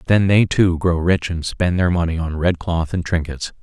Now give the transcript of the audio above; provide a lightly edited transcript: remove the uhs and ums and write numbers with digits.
Then they too grow rich and spend their money on red cloth and trinkets.